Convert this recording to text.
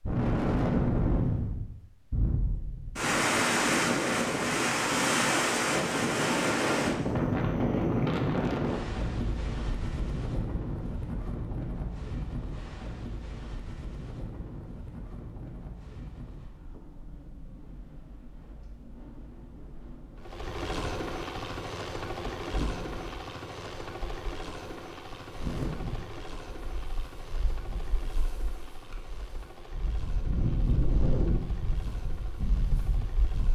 (no speech)